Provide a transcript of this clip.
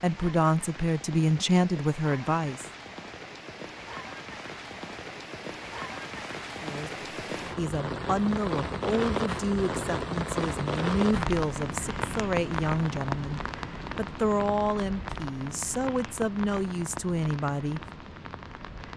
and Prudence appeared to be enchanted with her advice. Is a bundle of overdue acceptances and new bills of 6 or 8 young gentlemen, but they're all MPs, so it's of no use to anybody.